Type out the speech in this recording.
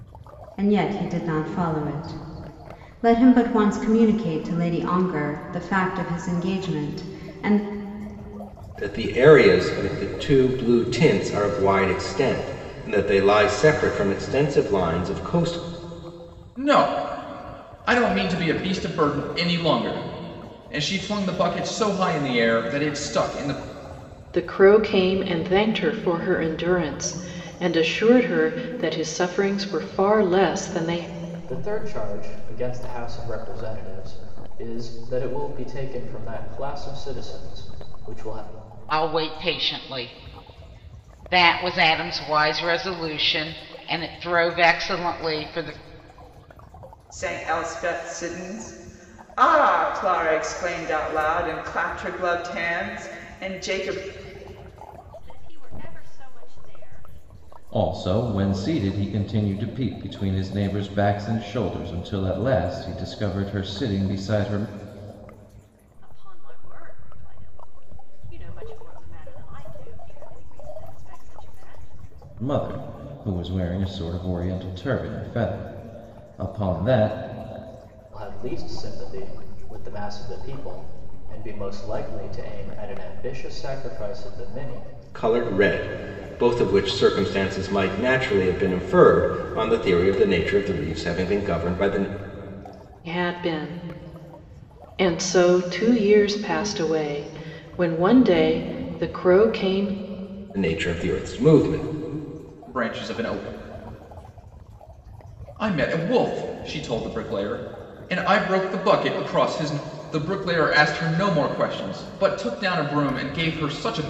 And yet he did not follow it. Let him but once communicate to Lady Ongar the fact of his engagement, and that the areas of the two blue tints are of wide extent, and that they lie separate from extensive lines of coastal. No, I don't mean to be a beast of burden any longer. And she flung the bucket so high in the air that it stuck in the... The crow came and thanked her for her endurance, and assured her that his sufferings were far less than they... The third charge against the House of Representatives is that it will be taken from that class of citizens which will have... I'll wait patiently. That was Adam's wise resolution, and it throve excellently for the... St. Elspeth Siddons. Ah, Clara exclaimed out loud and clapped her gloved hands, and Jacob... Also, when seated, he continued to peep between his neighbors' backs and shoulders until at last he discovered her sitting beside her... Upon my word, you know much more of the matter than I do. Do you have any reason to expect such a fact? Mother, who was wearing a sort of oriental turban and feather. Upon that... have least sympathy with the mass of the people, and be most likely to aim at an ambitious sacrifice of the many. Colored red, both of which circumstances might naturally have been inferred on the theory of the nature of the reefs having been governed by the... Had been. And so 2 years passed away, when one day the crow came... The nature of the earth's movement. Branches of an oak. I met a wolf, she told the bricklayer, and I broke the bucket across his... The bricklayer asked her no more questions, but took down a broom and gave her such a